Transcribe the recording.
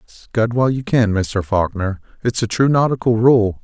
Scud while you can, Mr. Faulkner. It's a true nautical rule.